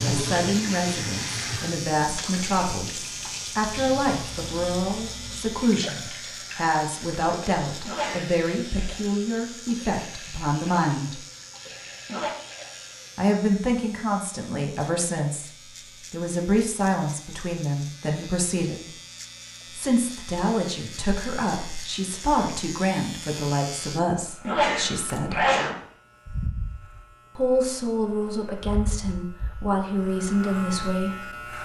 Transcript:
by 7 residents in a vast metropolis, after a life of rural seclusion, has, without doubt, a very peculiar effect upon the mind. I have been thinking constantly ever since. There was a brief silence between them, then he proceeded. Since the Dowager took her up, she's far too grand for the likes of us, she said. Paul's soul rose up against him while he reasoned in this way.